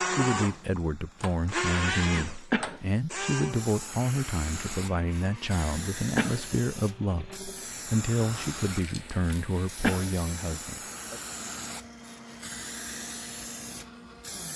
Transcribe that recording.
She would leave Edward to Florence Nightingale, and she would devote all her time to providing that child with an atmosphere of love until she could be returned to her poor young husband.